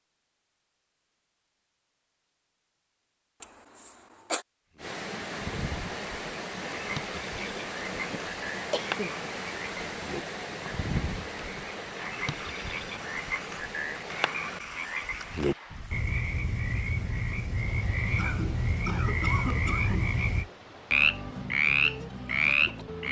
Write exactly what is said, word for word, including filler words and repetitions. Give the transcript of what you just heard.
(no speech)